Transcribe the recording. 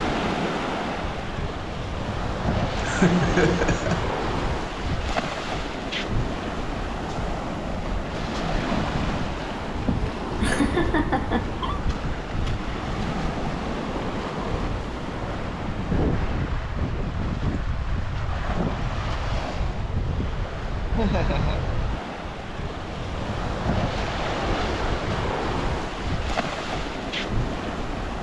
(no speech)